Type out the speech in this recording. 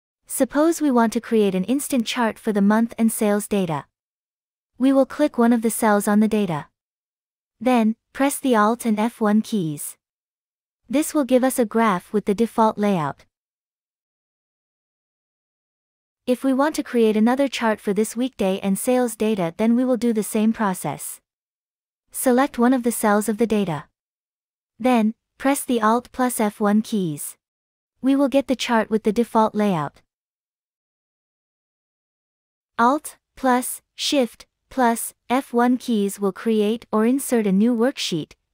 Suppose we want to create an instant chart for the month and sales data. We will click one of the cells on the data. Then, press the Alt and F1 keys. This will give us a graph with the default layout. If we want to create another chart for this weekday and sales data, then we will do the same process. Select one of the cells of the data. Then, press the Alt plus F1 keys. We will get the chart with the default layout. Alt plus Shift plus F1 keys will create or insert a new worksheet,